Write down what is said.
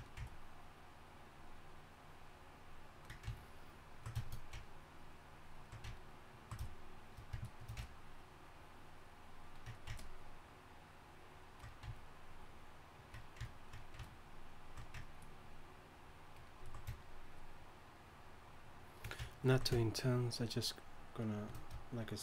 Not to intense, I just gonna, like I